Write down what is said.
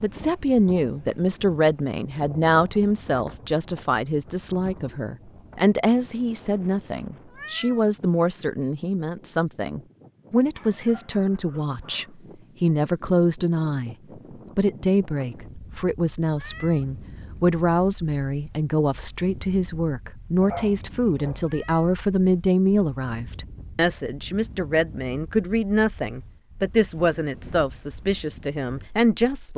But Sepia knew that Mr. Redmain had now to himself justified his dislike of her, and as he said nothing, she was the more certain he meant something. When it was his turn to watch, he never closed an eye, but at daybreak, for it was now spring, would rouse Mary and go off straight to his work, nor taste food until the hour for the midday meal arrived. Message Mr. Redmain could read nothing, but this wasn't itself suspicious to him, and just